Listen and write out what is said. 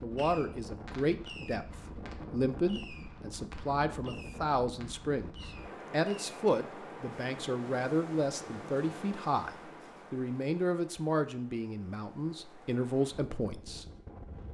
The water is of great depth, limpid, and supplied from 1,000 springs. At its foot, the banks are rather less than 30 feet high, the remainder of its margin being in mountains, intervals, and points.